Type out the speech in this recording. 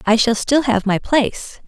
I shall still have my place.